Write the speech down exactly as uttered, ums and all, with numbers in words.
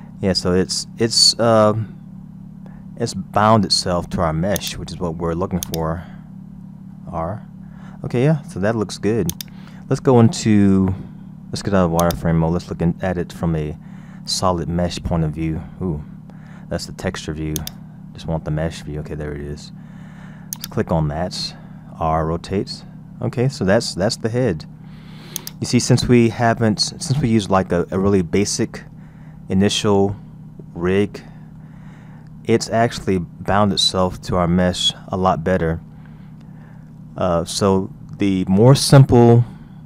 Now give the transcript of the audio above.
Yeah, so it's it's uh, it's bound itself to our mesh, which is what we're looking for. R. Okay, yeah, so that looks good. Let's go into, let's get out of wireframe mode. Let's look in, at it from a solid mesh point of view. Ooh, that's the texture view. Just want the mesh view. Okay, there it is. Let's click on that. R rotates. Okay, so that's that's the head. You see, since we haven't, since we use like a, a really basic initial rig, it's actually bound itself to our mesh a lot better. Uh, so the more simple